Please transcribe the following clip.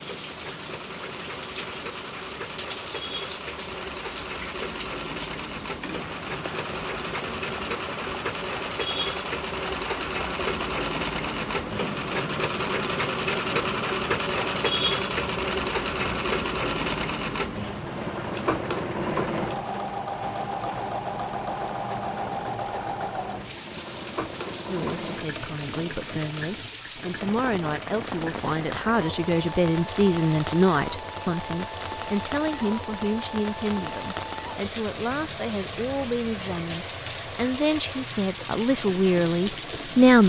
She said kindly but firmly, and tomorrow night Elsie will find it harder to go to bed in season than tonight, contents, and telling him for whom she intended them, until at last they had all been examined, and then she said, a little wearily, "Now,